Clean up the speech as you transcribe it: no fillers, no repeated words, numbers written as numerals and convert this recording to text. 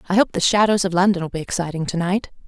I hope the Shadows of London will be exciting tonight.